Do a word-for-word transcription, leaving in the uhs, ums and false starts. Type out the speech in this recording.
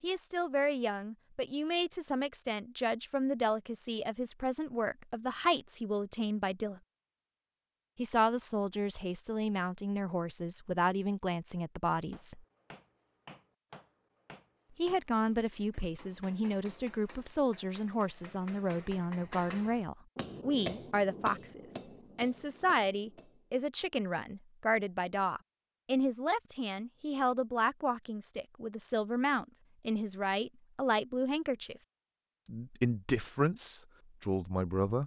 He is still very young, but you may to some extent judge from the delicacy of his present work of the heights he will attain by diligence." He saw the soldiers hastily mounting their horses without even glancing at the bodies. He had gone but a few paces when he noticed a group of soldiers and horses on the road beyond the garden rail. "We are the Foxes, and society is a chicken run guarded by dogs." In his left hand he held a black walking stick with a silver mount, in his right a light blue handkerchief. "Indifference," drawled my brother.